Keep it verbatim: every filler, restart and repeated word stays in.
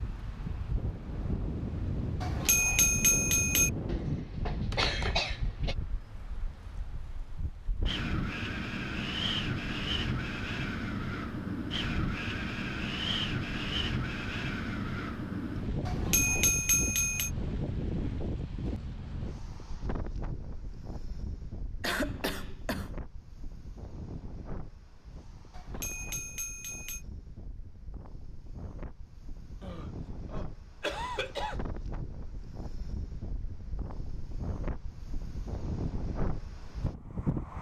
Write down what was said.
(no speech)